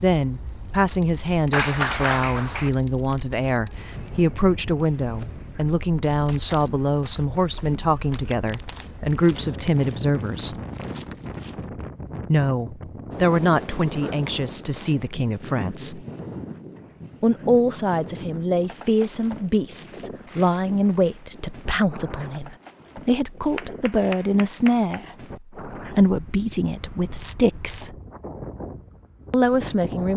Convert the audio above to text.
Then, passing his hand over his brow and feeling the want of air, he approached a window, and looking down saw below some horsemen talking together, and groups of timid observers. No, there were not 20 anxious to see the King of France. On all sides of him lay fearsome beasts, lying in wait to pounce upon him. They had caught the bird in a snare, and were beating it with sticks. The lower smoking room